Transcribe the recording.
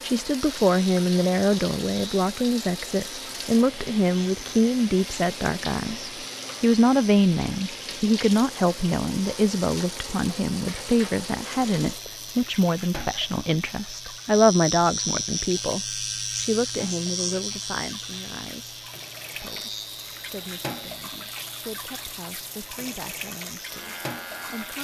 She stood before him in the narrow doorway, blocking his exit, and looked at him with keen, deep-set dark eyes. He was not a vain man. He could not help knowing that Isabel looked upon him with favor that had in it much more than professional interest. "I love my dogs more than people." She looked at him with a little defiance in her eyes. "Said Mrs. Danby, who had kept house for 3 back-room months, and